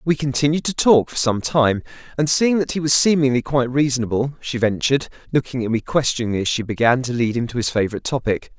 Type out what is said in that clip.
We continued to talk for some time, and seeing that he was seemingly quite reasonable, she ventured, looking at me questioningly as she began to lead him to his favourite topic.